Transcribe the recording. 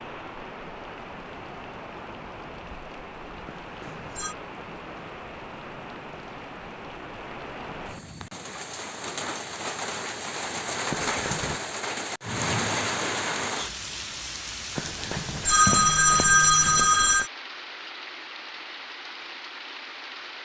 (no speech)